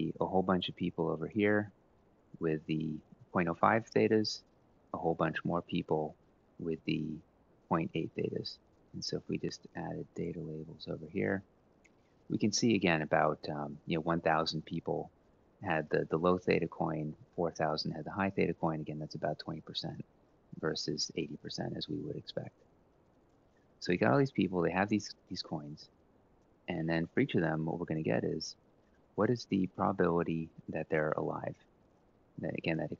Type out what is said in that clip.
a whole bunch of people over here with the 0.05 thetas, a whole bunch more people with the 0.8 thetas. And so if we just added data labels over here, we can see again about 1,000 people had the low theta coin, 4,000 had the high theta coin. Again, that's about 20% versus 80% as we would expect. So you got all these people, they have these coins, and then for each of them, what we're going to get is what is the probability that they're alive? That, again, that